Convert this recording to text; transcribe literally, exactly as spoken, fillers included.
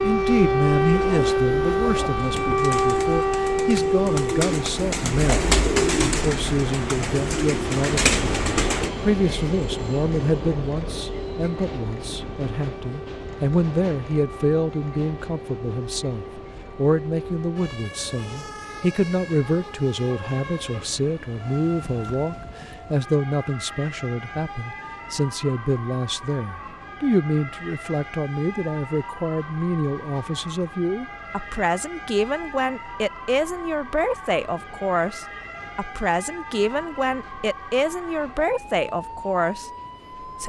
Indeed, ma'am, he is then the worst of misbehavior, for he's gone and got himself married. And poor Susan gave death to a flood of tears. Previous to this, Norman had been once, and but once, at Hampton, and when there he had failed in being comfortable himself, or in making the Woodwards so. He could not revert to his old habits, or sit, or move, or walk, as though nothing special had happened since he had been last there. Do you mean to reflect on me that I have required menial offices of you? A present given when it isn't your birthday, of course. A present given when it isn't your birthday, of course.